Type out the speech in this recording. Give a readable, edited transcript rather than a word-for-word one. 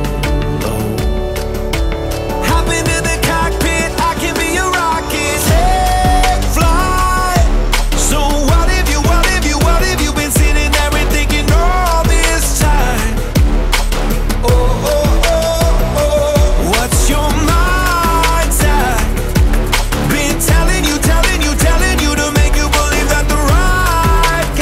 (no speech)